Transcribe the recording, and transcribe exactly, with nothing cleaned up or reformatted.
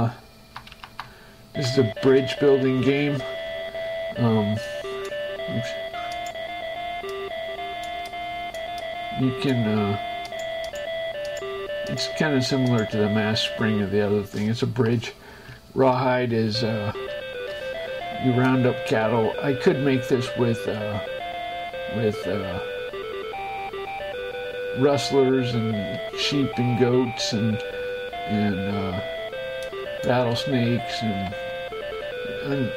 This is a bridge building game. Um, you can, uh, it's kind of similar to the mass spring of the other thing. It's a bridge. Rawhide is, uh, you round up cattle. I could make this with, uh, with, uh, rustlers and sheep and goats and, and, uh, rattlesnakes and, and